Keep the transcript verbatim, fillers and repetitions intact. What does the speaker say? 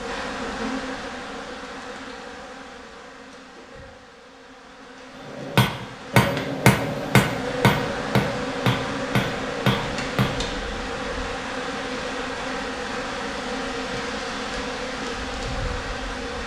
(no speech)